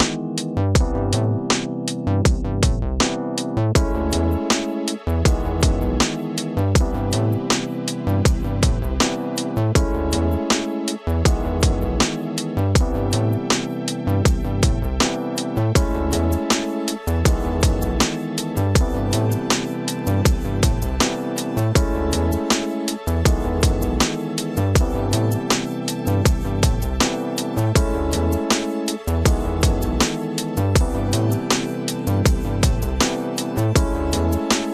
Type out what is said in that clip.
(no speech)